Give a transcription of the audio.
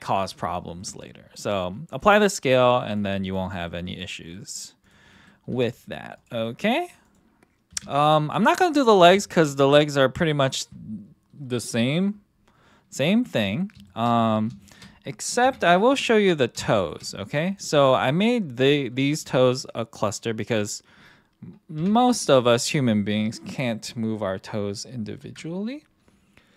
cause problems later. So apply the scale and then you won't have any issues with that. Okay. I'm not going to do the legs because the legs are pretty much the same thing. Except I will show you the toes. Okay. So I made these toes a cluster because most of us human beings can't move our toes individually.